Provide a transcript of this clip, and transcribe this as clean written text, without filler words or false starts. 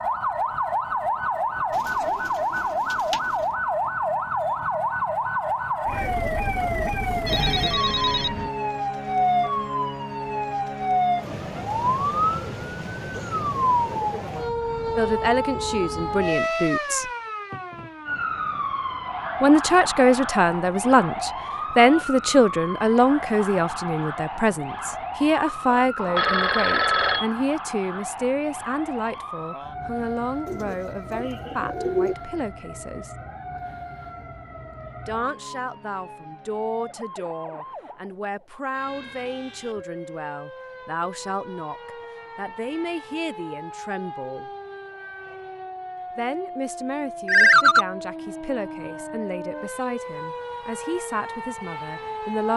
Filled with elegant shoes and brilliant boots. When the churchgoers returned, there was lunch. Then, for the children, a long, cosy afternoon with their presents. Here a fire glowed in the grate, and here too, mysterious and delightful, hung a long row of very fat white pillowcases. Dance shalt thou from door to door, and where proud, vain children dwell, thou shalt knock, that they may hear thee and tremble. Then Mr. Merrithew lifted down Jackie's pillowcase and laid it beside him, as he sat with his mother in the